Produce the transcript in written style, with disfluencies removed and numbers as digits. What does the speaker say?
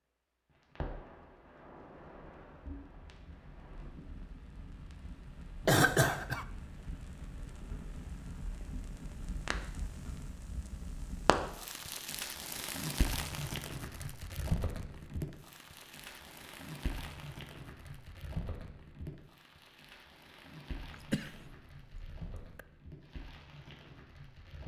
(no speech)